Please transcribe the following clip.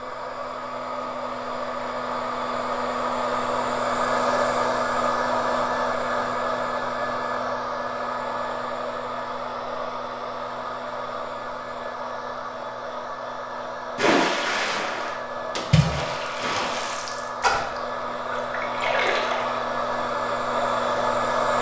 (no speech)